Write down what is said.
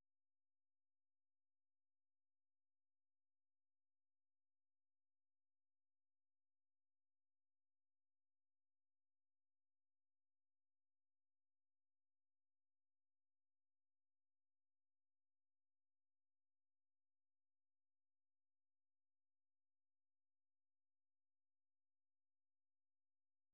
(no speech)